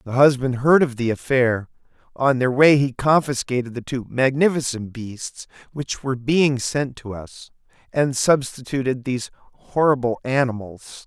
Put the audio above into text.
The husband heard of the affair. On their way, he confiscated the 2 magnificent beasts which were being sent to us, and substituted these horrible animals.